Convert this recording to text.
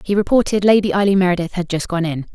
He reported Lady Eileen Meredith had just gone in.